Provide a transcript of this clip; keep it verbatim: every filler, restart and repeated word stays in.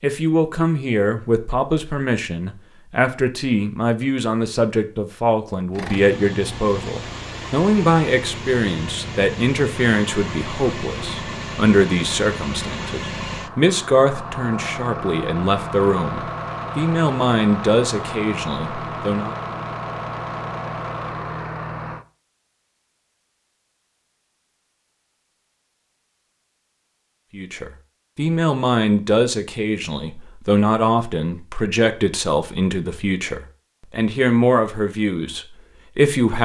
If you will come here, with Papa's permission, after tea, my views on the subject of Falkland will be at your disposal. Knowing by experience that interference would be hopeless under these circumstances, Miss Garth turned sharply and left the room. Female mind does occasionally, though not future. Female mind does occasionally, though not often, project itself into the future, and hear more of her views. If you have